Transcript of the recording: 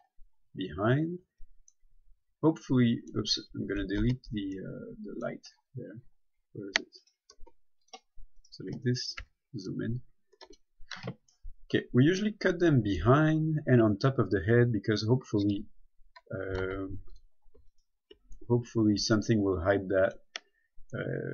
behind. Hopefully, oops, I'm gonna delete the light there. Where is it? Select this, zoom in. Okay, we usually cut them behind and on top of the head because hopefully something will hide that.